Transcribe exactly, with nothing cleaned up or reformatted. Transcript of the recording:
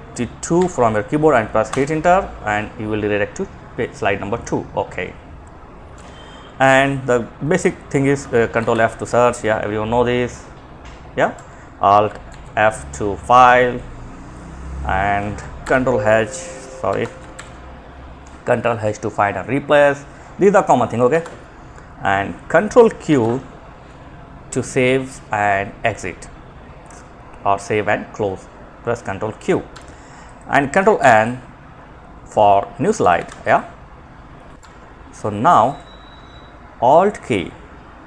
T two from your keyboard and press hit enter, and you will redirect to slide number two. Okay. And the basic thing is uh, control F to search. Yeah, everyone know this. Yeah, alt F to file, and control H, sorry, control H to find and replace. These are common thing. Okay, and control Q to save and exit, or save and close. Press control Q, and control N for new slide. Yeah, so now alt key